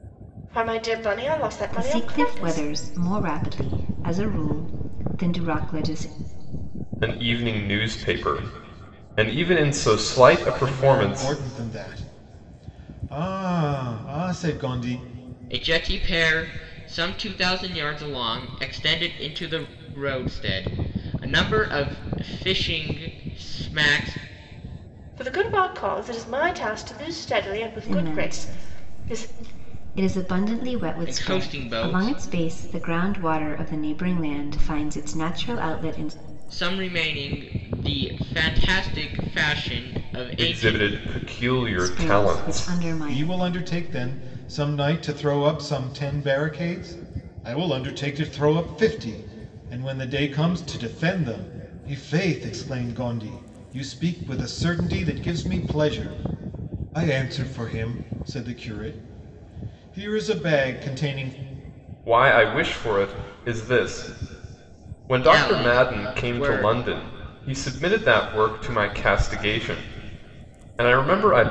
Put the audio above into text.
Hi, my dear bunny, I lost that money on purpose. The sea cliff weathers more rapidly, as a rule, than do rock ledges. An evening newspaper. And even in so slight a performance... More important than that. Said Gondi. A jetty pair, some 2,000 yards long, extended into the roadstead. A number of fishing smacks. For the good of our cause, it is my task to move steadily and with good grace. It is abundantly wet with coasting boats. Along its base, the groundwater of the neighboring land finds its natural outlet in some remaining the fantastic fashion of exhibited peculiar talents. We will undertake then some night to throw up some 10 barricades. I will undertake to throw up 50, and when the day comes to defend them. "I'faith," exclaimed Gondi, "you speak with a certainty that gives me pleasure." "I answer for him," said the curate. "Here is a bag containing..." Why I wish for it is this. When Dr. Madden came to London, he submitted that work to my castigation, and I remember I